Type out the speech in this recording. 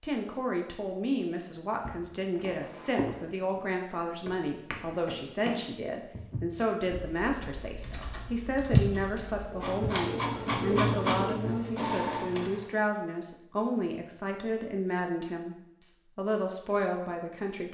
Tim Corey told me Mrs. Watkins didn't get a cent of the old grandfather's money, although she said she did, and so did the master say so. He says that he never slept the whole night, and that the laudanum he took to induce drowsiness only excited and maddened him. A little spoiled by the country